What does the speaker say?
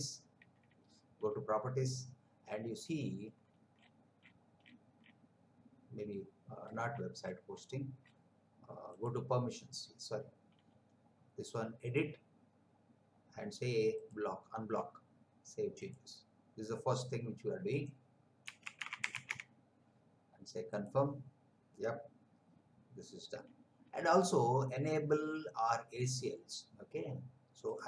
go to properties, and you see maybe not website hosting, go to permissions, sorry, this one, edit, and say block, unblock, save changes. This is the first thing which you are doing, and say confirm. Yep, this is done. And also enable our ACLs. Okay, so